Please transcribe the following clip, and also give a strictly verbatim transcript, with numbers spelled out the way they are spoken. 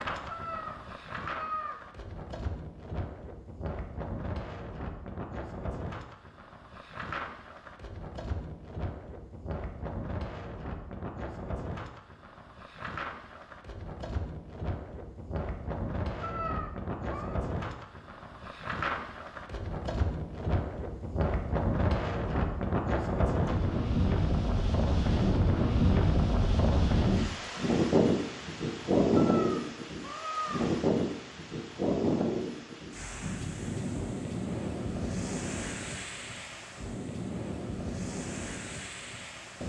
(no speech)